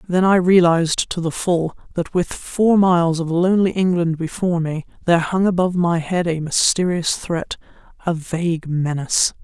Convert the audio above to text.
Then I realized to the full that with 4 miles of lonely England before me, there hung above my head a mysterious threat, a vague menace.